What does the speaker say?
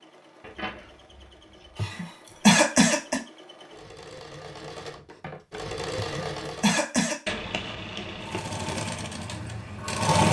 (no speech)